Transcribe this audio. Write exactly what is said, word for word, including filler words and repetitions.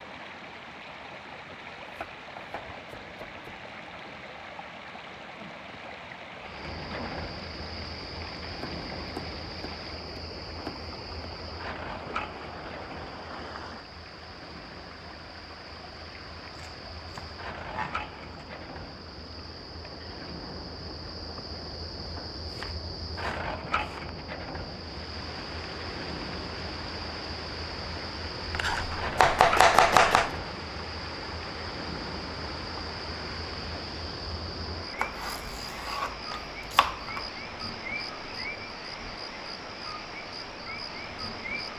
(no speech)